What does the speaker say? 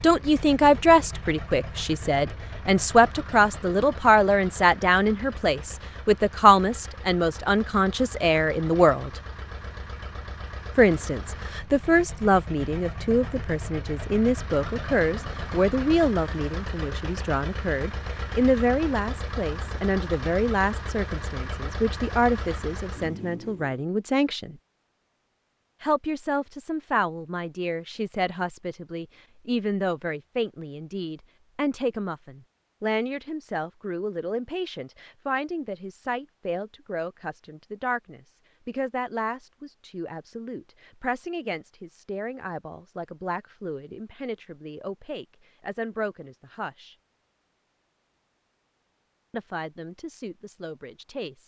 "Don't you think I've dressed pretty quick?" she said, and swept across the little parlor and sat down in her place with the calmest and most unconscious air in the world. For instance, the first love meeting of two of the personages in this book occurs where the real love meeting from which it is drawn occurred, in the very last place and under the very last circumstances which the artifices of sentimental writing would sanction. "Help yourself to some fowl, my dear," she said hospitably, even though very faintly indeed, "and take a muffin." Lanyard himself grew a little impatient, finding that his sight failed to grow accustomed to the darkness, because that last was too absolute, pressing against his staring eyeballs like a black fluid impenetrably opaque, as unbroken as the hush. Modified them to suit the Slowbridge taste.